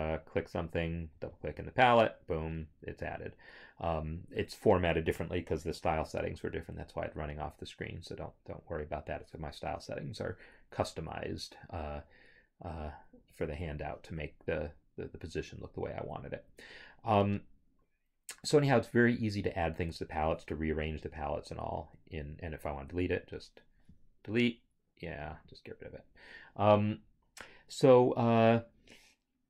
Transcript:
click something, double click in the palette, boom, it's added. It's formatted differently because the style settings were different. That's why it's running off the screen. So don't worry about that. It's my style settings are customized for the handout to make the position look the way I wanted it. So anyhow, it's very easy to add things to palettes, to rearrange the palettes and all. And if I want to delete it, just delete. Yeah, just get rid of it.